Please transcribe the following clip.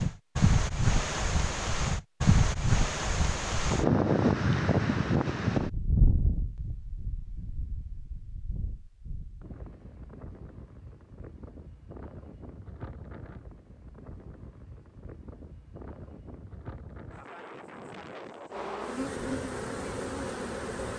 (no speech)